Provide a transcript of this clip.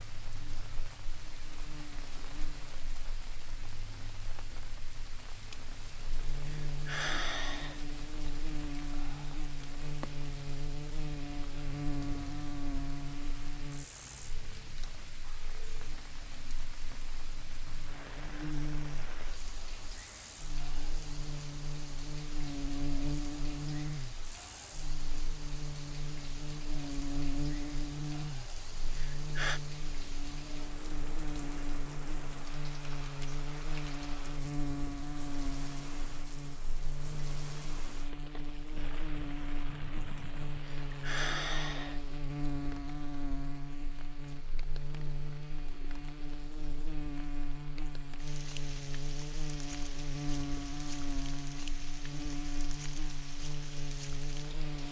(no speech)